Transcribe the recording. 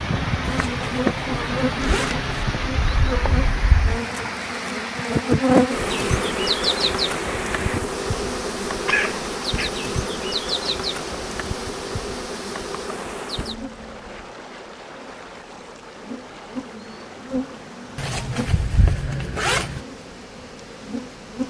(no speech)